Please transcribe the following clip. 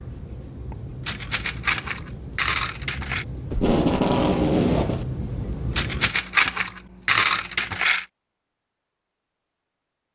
(no speech)